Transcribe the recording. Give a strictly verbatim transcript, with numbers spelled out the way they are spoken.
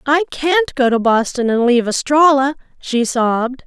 "I can't go to Boston and leave Estralla," she sobbed.